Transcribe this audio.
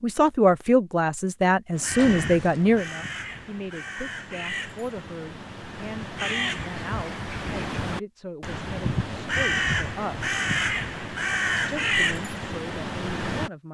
We saw through our field glasses that, as soon as they got near enough, he made a quick dash for the herd, hand cutting one out, and turned it so it was headed straight for us. Just for him to show that any one of my